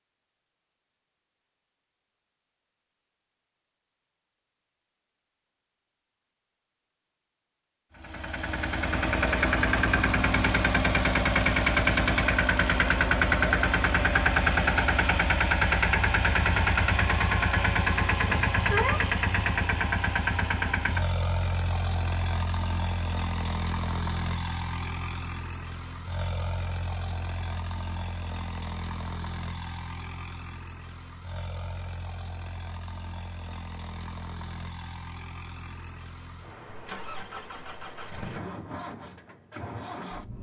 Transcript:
(no speech)